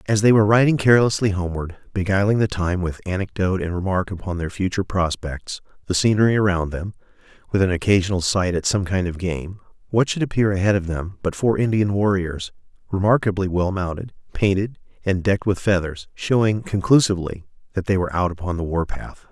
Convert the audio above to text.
As they were riding carelessly homeward, beguiling the time with anecdote and remark upon their future prospects, the scenery around them, with an occasional sight at some kind of game, what should appear ahead of them but 4 Indian warriors, remarkably well mounted, painted, and decked with feathers, showing conclusively that they were out upon the warpath.